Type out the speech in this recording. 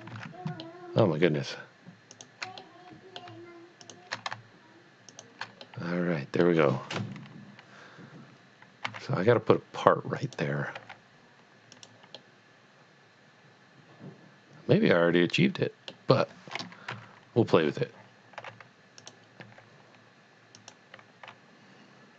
Oh my goodness. Alright, there we go. So I got to put a part right there. Maybe I already achieved it, but we'll play with it.